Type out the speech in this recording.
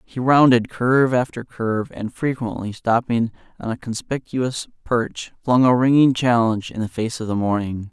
He rounded curve after curve and frequently stopping on a conspicuous perch, flung a ringing challenge in the face of the morning.